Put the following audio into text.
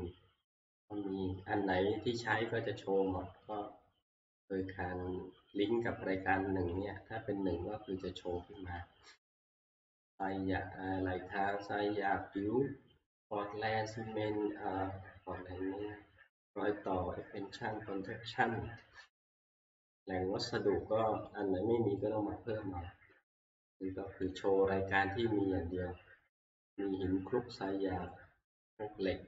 มีอันไหนที่ใช้ก็จะโชว์หมดก็โดยการลิงก์กับรายการหนึ่งเนี่ยถ้าเป็นหนึ่งก็คือจะโชว์ขึ้นมาLại thang saya cứu Portland cement Portland นี้รอยต่อ extension contraction แหล่งวัสดุก็อันไหนไม่มีก็ต้องมาเพิ่มมานี่ก็คือโชว์รายการที่มีอย่างเดียวมีหินคลุกทรายหยาบพวกเหล็ก